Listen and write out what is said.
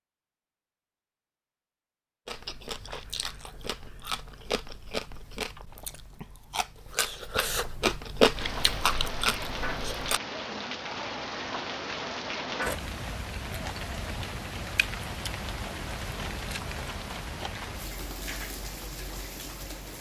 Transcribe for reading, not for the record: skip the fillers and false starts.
(no speech)